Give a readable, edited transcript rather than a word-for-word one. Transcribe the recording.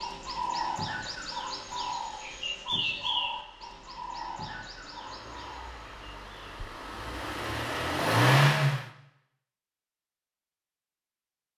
(no speech)